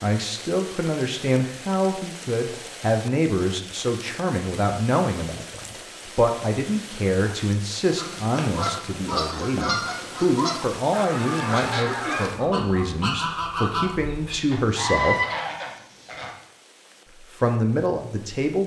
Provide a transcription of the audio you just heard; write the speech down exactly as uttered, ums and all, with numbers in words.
I still couldn't understand how he could have neighbors so charming without knowing about them. But I didn't care to insist on this to the old lady, who, for all I knew, might have her own reasons for keeping to herself. From the middle of the table